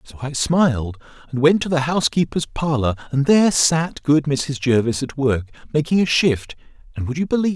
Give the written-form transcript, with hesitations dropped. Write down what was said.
So I smiled and went to the housekeeper's parlour, and there sat good Mrs. Jervis at work, making a shift, and would you believe